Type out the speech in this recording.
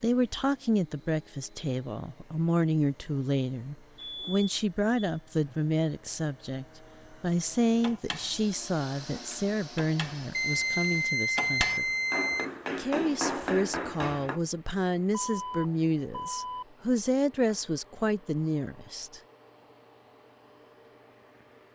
They were talking at the breakfast table a morning or two later, when she brought up the dramatic subject by saying that she saw that Sarah Bernhardt was coming to this country. Carrie's first call was upon Mrs. Bermudez, whose address was quite the nearest.